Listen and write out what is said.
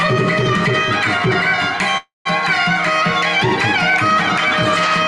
(no speech)